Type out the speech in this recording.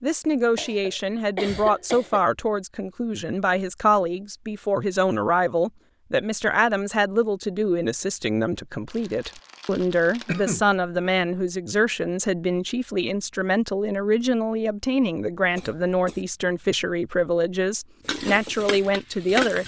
This negotiation had been brought so far towards conclusion by his colleagues before his own arrival that Mr. Adams had little to do in assisting them to complete it. Linder, the son of the man whose exertions had been chiefly instrumental in originally obtaining the grant of the northeastern fishery privileges, naturally went to the other